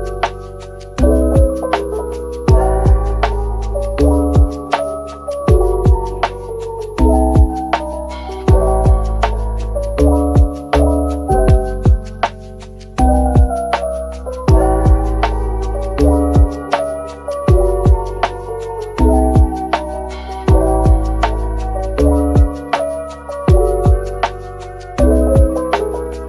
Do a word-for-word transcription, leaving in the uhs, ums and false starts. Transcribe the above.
(no speech)